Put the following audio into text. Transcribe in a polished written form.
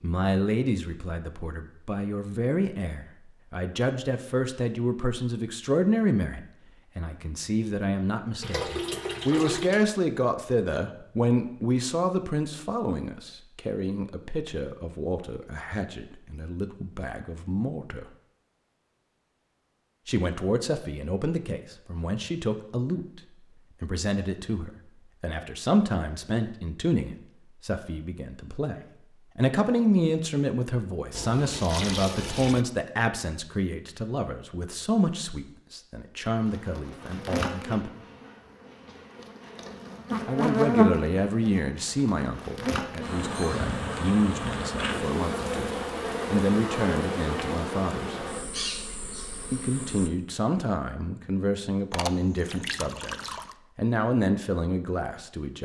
"My ladies," replied the porter, "by your very air, I judged at first that you were persons of extraordinary merit, and I conceive that I am not mistaken." We were scarcely got thither when we saw the prince following us, carrying a pitcher of water, a hatchet, and a little bag of mortar. She went towards Safie and opened the case, from whence she took a lute, and presented it to her. Then after some time spent in tuning it, Safie began to play, and accompanying the instrument with her voice, sung a song about the torments that absence creates to lovers with so much sweetness that it charmed the Caliph and all the company. I went regularly every year to see my uncle, at whose court I amused myself for a month or two, and then returned again to my father's. We continued some time conversing upon indifferent subjects, and now and then filling a glass to each other.